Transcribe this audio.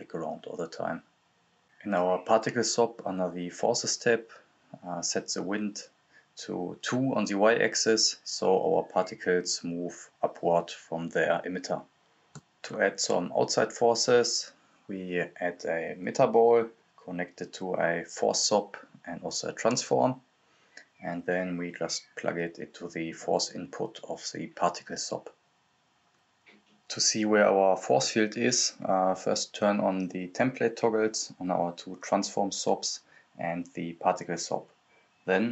click around all the time. In our particle swap, under the forces tab, set the wind to 2 on the y-axis, so our particles move upward from their emitter. To add some outside forces, we add a emitter ball connected to a force swap and also a transform, and then we just plug it into the force input of the particle swap. To see where our force field is, first turn on the template toggles on our 2 transform swaps and the particle swap. Then